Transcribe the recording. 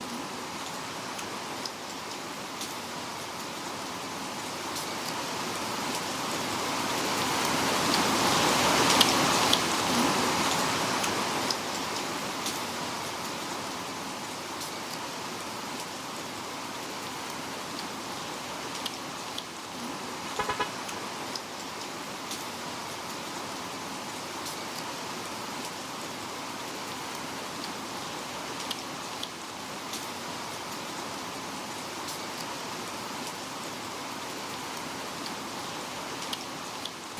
(no speech)